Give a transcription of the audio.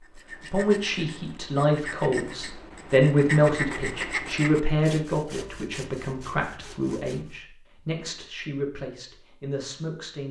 upon which she heaped live coals. Then with melted pitch she repaired a goblet which had become cracked through age. Next she replaced in the smoke-stained